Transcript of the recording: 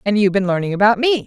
And you've been learning about me.